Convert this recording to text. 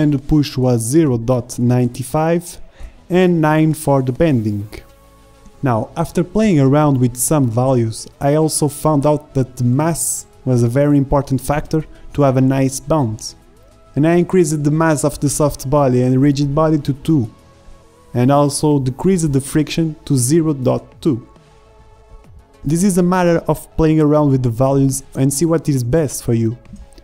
and the push was 0.95 and 9 for the bending. Now, after playing around with some values, I also found out that the mass was a very important factor to have a nice bounce. And I increased the mass of the soft body and rigid body to 2, and also decreased the friction to 0.2. This is a matter of playing around with the values and see what is best for you.